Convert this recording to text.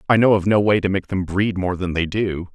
I know of no way to make them breed more than they do.